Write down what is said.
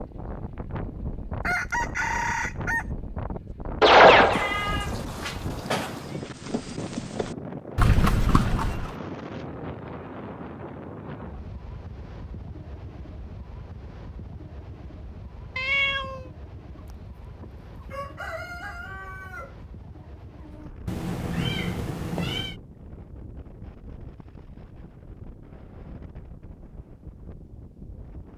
(no speech)